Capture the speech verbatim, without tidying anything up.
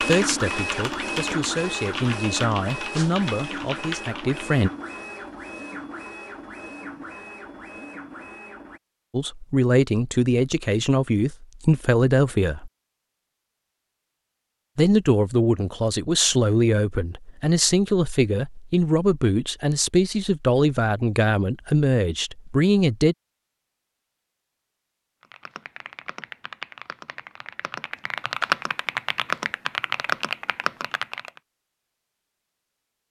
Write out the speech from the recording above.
Third step he took was to associate in his eye the number of his active friends relating to the education of youth in Philadelphia. Then the door of the wooden closet was slowly opened, and a singular figure in rubber boots and a species of Dolly Varden garment emerged, bringing a dead